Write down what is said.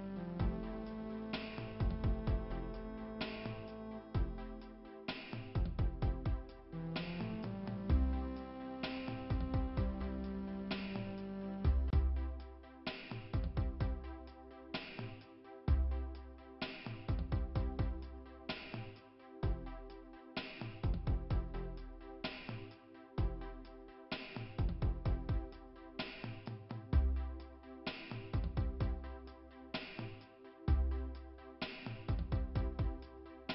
(no speech)